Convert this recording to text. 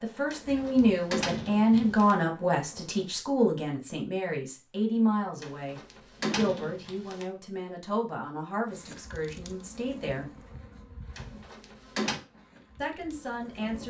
The first thing we knew was that Anne had gone up west to teach school again at St. Mary's, 80 miles away. Gilbert, he went out to Manitoba on a harvest excursion and stayed there. Second son answered